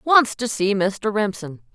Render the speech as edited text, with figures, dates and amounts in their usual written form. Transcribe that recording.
Wants to see Mr. Remsen.